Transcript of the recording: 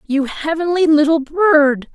You heavenly little bird!